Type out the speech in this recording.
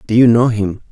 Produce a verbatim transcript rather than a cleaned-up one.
Do you know him?